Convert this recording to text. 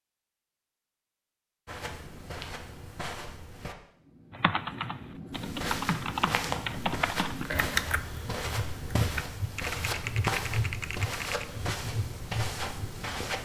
(no speech)